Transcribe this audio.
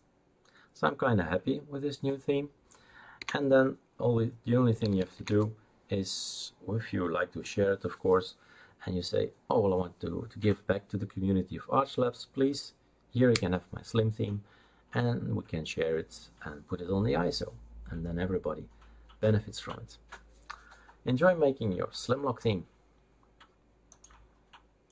So I'm kind of happy with this new theme. And then the only thing you have to do is, if you like to share it, of course, and you say, oh, well, I want to give back to the community of Arch Labs, please, here you can have my Slim theme, and we can share it and put it on the ISO, and then everybody benefits from it. Enjoy making your Slimlock theme.